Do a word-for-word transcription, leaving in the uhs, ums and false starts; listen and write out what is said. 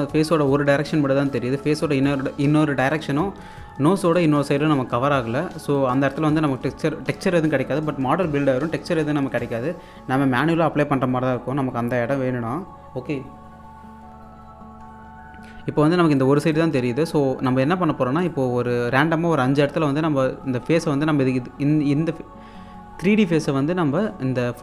ஃபேஸோட ஒரு டைரக்ஷன் மட்டும் தான் தெரியுது. ஃபேஸோட இன்னொரு இன்னொரு டைரக்ஷனும் நோஸோட இன்னொரு சைடும் நம்ம கவர் ஆகலை. ஸோ அந்த இடத்துல வந்து நமக்கு டெக்ஸ்சர் டெக்ஸ்சர் எதுவும் கிடைக்காது. பட் மாடல் பில்ட் ஆகிரும், டெக்ஸ்சர் எதுவும் நமக்கு கிடைக்காது. நம்ம மேனுவலாக அப்ளை பண்ணுற மாதிரி தான் இருக்கும் நமக்கு அந்த இடம் வேணும்னா. ஓகே, இப்போ வந்து நமக்கு இந்த ஒரு சைடு தான் தெரியுது. ஸோ நம்ம என்ன பண்ண போகிறோம்னா, இப்போது ஒரு ரேண்டமாக ஒரு அஞ்சு இடத்துல வந்து நம்ம இந்த ஃபேஸை வந்து நம்ம இது இந்த இந்த த்ரீ டி ஃபேஸை வந்து நம்ம இந்த